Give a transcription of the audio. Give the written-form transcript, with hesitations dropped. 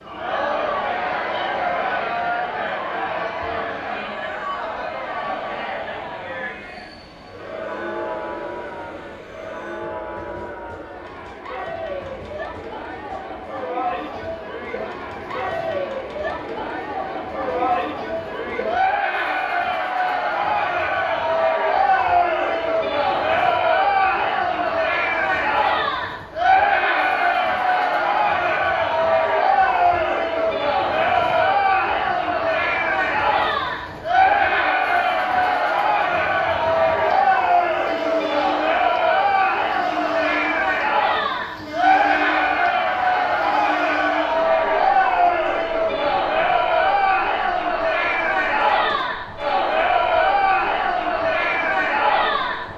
(no speech)